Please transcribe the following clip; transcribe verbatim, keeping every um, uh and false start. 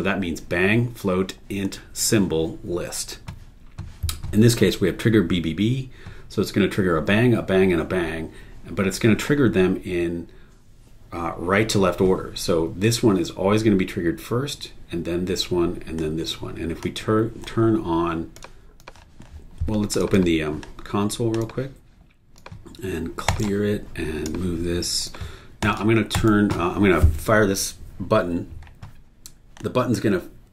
So that means bang, float, int, symbol, list. In this case, we have trigger B B B. So it's going to trigger a bang, a bang, and a bang, but it's going to trigger them in uh, right to left order. So this one is always going to be triggered first, and then this one, and then this one. And if we tur turn on, well, let's open the um, console real quick and clear it and move this. Now I'm going to turn, uh, I'm going to fire this button. The button's going to